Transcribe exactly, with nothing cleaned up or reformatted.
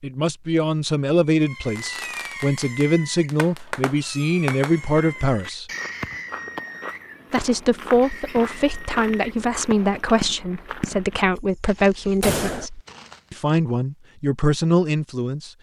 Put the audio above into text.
It must be on some elevated place, whence a given signal may be seen in every part of Paris. That is the fourth or fifth time that you've asked me that question, said the Count with provoking indifference. Find one, your personal influence,